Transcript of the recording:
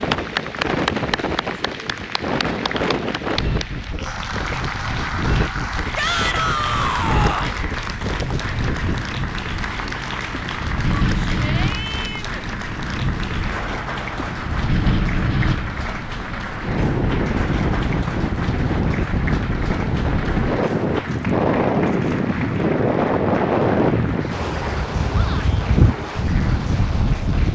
(no speech)